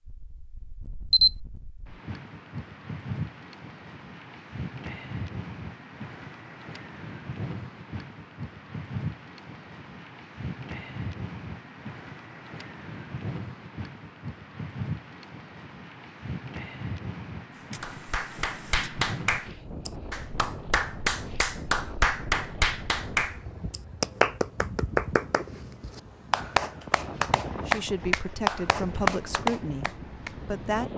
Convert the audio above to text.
She should be protected from public scrutiny, but that